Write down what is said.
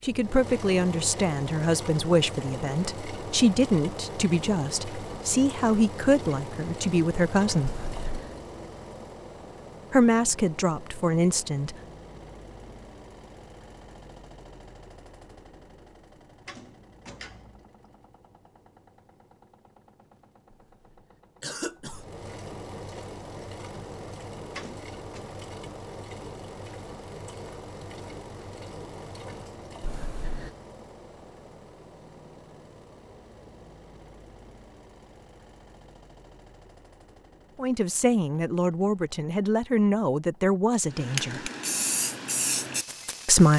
She could perfectly understand her husband's wish for the event. She didn't, to be just, see how he could like her to be with her cousin. Her mask had dropped for an instant. Point of saying that Lord Warburton had let her know that there was a danger. Smile.